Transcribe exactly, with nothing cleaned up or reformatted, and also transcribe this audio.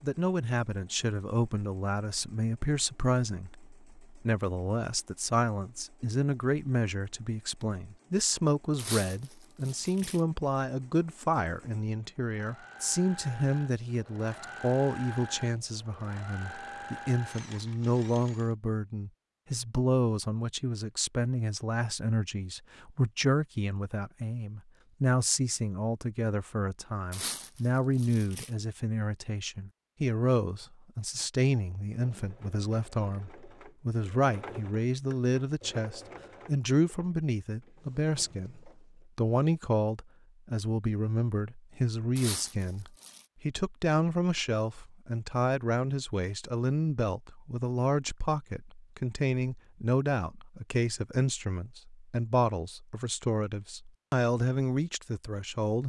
That no inhabitant should have opened a lattice may appear surprising. Nevertheless, that silence is in a great measure to be explained. This smoke was red, and seemed to imply a good fire in the interior. It seemed to him that he had left all evil chances behind him. The infant was no longer a burden. His blows, on which he was expending his last energies, were jerky and without aim, now ceasing altogether for a time, now renewed as if in irritation. He arose, and sustaining the infant with his left arm, with his right he raised the lid of the chest, and drew from beneath it a bearskin, the one he called, as will be remembered, his real skin. He took down from a shelf, and tied round his waist a linen belt with a large pocket, containing, no doubt, a case of instruments and bottles of restoratives. The child, having reached the threshold,